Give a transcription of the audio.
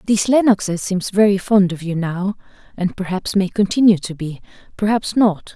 These Lennoxes seems very fond of you now, and perhaps may continue to be, perhaps not.